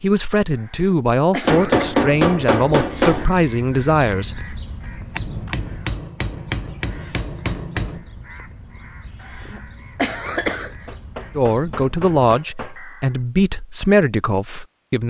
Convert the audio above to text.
He was fretted, too, by all sorts of strange and almost surprising desires. Or go to the lodge and beat Smerdykov, give